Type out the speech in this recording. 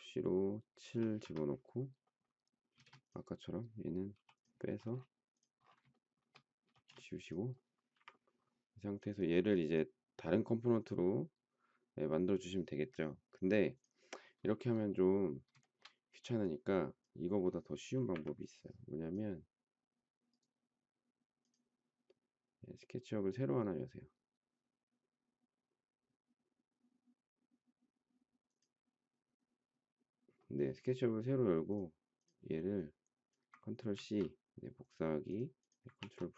C로 7 집어넣고 아까처럼 얘는 빼서 지우시고 이 상태에서 얘를 이제 다른 컴포넌트로 만들어 주시면 되겠죠. 근데 이렇게 하면 좀 귀찮으니까 이거보다 더 쉬운 방법이 있어요. 뭐냐면 스케치업을 새로 하나 여세요. 네, 스케치업을 새로 열고 얘를 컨트롤 C, 네, 복사하기, 컨트롤 V